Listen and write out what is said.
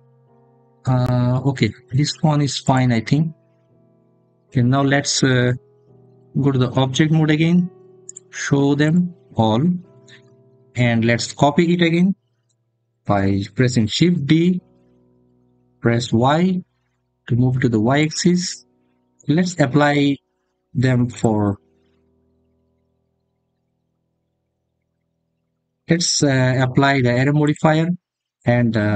Okay, this one is fine, I think. Okay, now let's go to the object mode again, show them all, and let's copy it again by pressing Shift D, press Y to move to the Y axis. Let's apply them for, let's apply the arrow modifier and